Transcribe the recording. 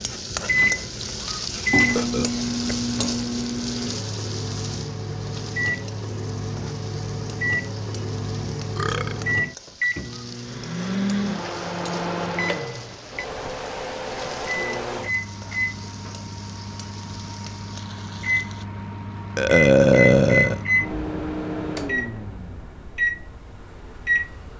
(no speech)